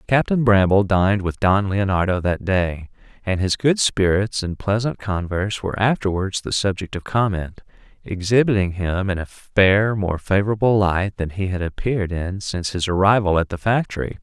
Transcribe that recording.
Captain Bramble dined with Don Leonardo that day, and his good spirits and pleasant converse were afterwards the subject of comment, exhibiting him in a more favorable light than he had appeared in since his arrival at the factory.